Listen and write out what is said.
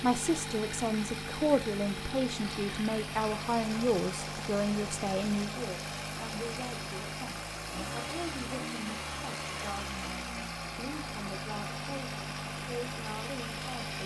My sister extends a cordial invitation to you to make our home yours during your stay in New York, and we're glad to attend. I've already written in the text regarding the income of large favors, those in our living